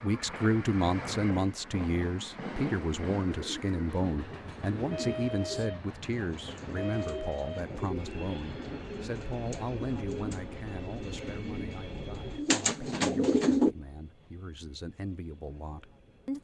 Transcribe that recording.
Weeks grew to months and months to years. Peter was worn to skin and bone, and once he even said with tears, "Remember, Paul, that promised loan." Said Paul, "I'll lend you when I can all the spare money I've got." You're a happy man. Yours is an enviable lot.